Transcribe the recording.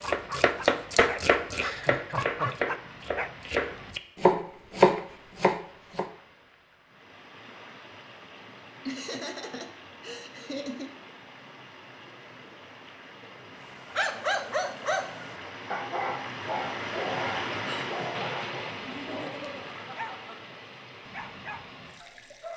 (no speech)